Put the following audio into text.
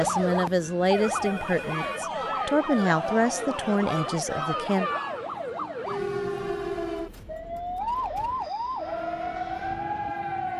Specimen of his latest impertinence, Torpenhow thrust the torn edges of the can.